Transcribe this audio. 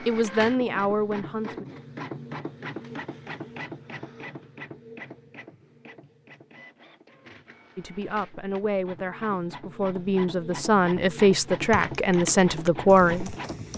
It was then the hour when huntsmen... to be up and away with their hounds before the beams of the sun effaced the track and the scent of the quarry.